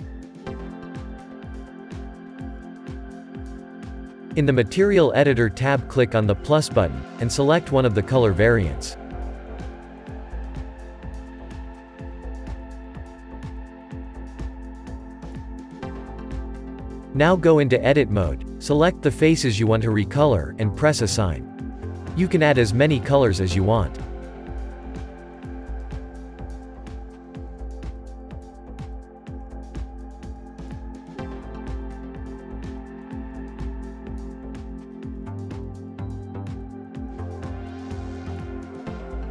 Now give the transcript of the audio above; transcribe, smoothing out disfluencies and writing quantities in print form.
In the Material Editor tab, click on the plus button, and select one of the color variants. Now go into Edit mode, select the faces you want to recolor, and press Assign. You can add as many colors as you want.